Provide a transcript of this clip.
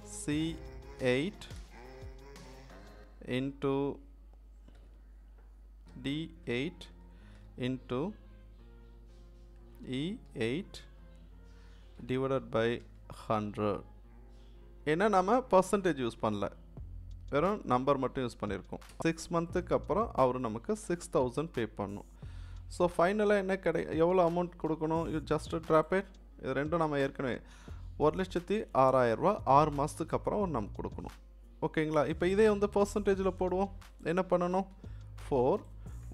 C8 into D8 into E8 divided by 100. என்ன நாம percentage use பண்ணல, வெறும் நம்பர் மட்டும் யூஸ் பண்ணியிருக்கோம். 6 மந்த்துக்கு அப்புறம் அவர் நமக்கு 6000 பே பண்ணும். ஸோ ஃபைனலாக என்ன எவ்வளோ அமௌண்ட் கொடுக்கணும்? You just drop it. இது ரெண்டும் நம்ம ஏற்கனவே 1,06,000 ரூபா 6 மாதத்துக்கு அப்புறம் நமக்கு கொடுக்கணும். ஓகேங்களா? இப்போ இதே வந்து பர்சன்டேஜில் போடுவோம். என்ன பண்ணணும்? 4